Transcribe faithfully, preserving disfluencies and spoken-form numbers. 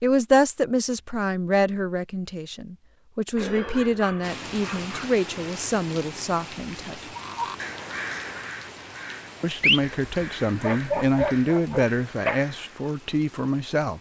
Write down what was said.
It was thus that Missus Prime read her recantation, which was repeated on that evening to Rachel with some little softening touch. I wish to make her take something, and I can do it better if I ask for tea for myself.